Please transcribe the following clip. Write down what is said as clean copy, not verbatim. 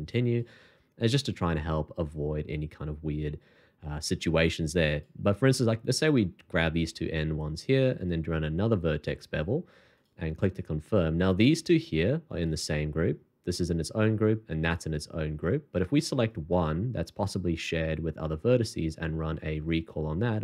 continue, is just to try and help avoid any kind of weird situations there. But for instance, like let's say we grab these two end ones here and then run another vertex bevel and click to confirm. Now these two here are in the same group. This is in its own group and that's in its own group. But if we select one that's possibly shared with other vertices and run a recall on that,